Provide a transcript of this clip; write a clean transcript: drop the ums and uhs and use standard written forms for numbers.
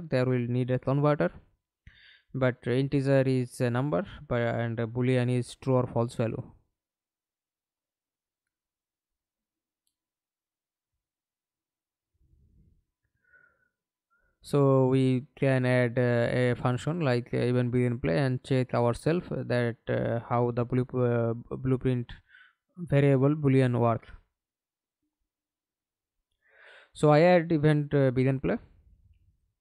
there will need a converter, but integer is a number and a boolean is true or false value. So we can add a function like even begin play and check ourselves that how the blueprint variable boolean work. So I add event begin play.